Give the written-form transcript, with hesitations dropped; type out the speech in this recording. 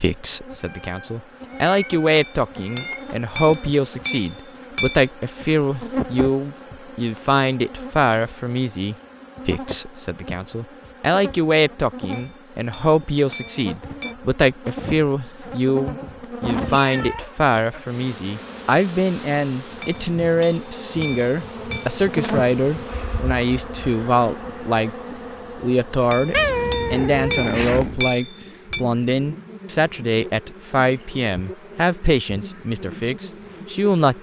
fix, said the council. I like your way of talking, and hope you'll succeed, but I fear you'll find it far from easy. Fix, said the council. I like your way of talking, and hope you'll succeed, but I fear you'll find it far from easy. I've been an itinerant singer, a circus rider, when I used to vault like Leotard and dance on a rope like Blondin. Saturday at 5 p.m. Have patience, Mr. Fix. She will not